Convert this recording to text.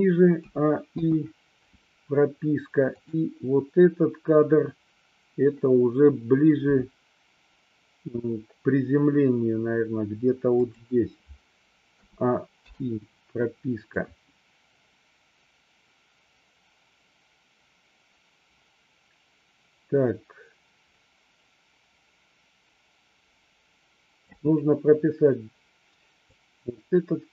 ниже, и прописка. И вот этот кадр, это уже ближе к приземлению, наверное, где-то вот здесь. И прописка. Так. Нужно прописать вот этот